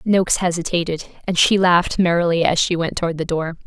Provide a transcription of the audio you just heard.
Noakes hesitated, and she laughed merrily as she went toward the door.